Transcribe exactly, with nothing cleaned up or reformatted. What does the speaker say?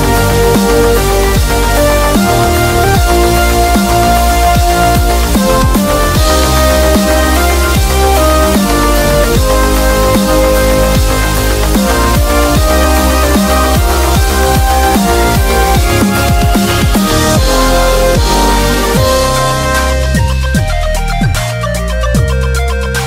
(no speech)